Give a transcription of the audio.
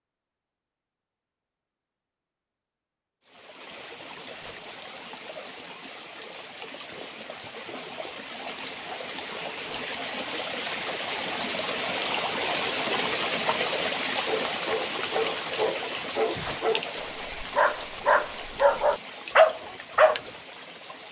(no speech)